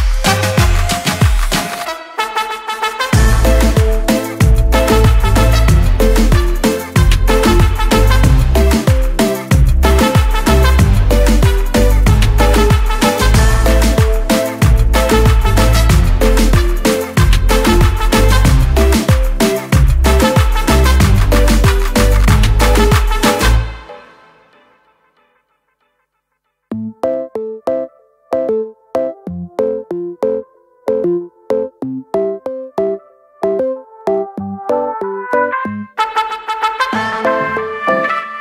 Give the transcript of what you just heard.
(no speech)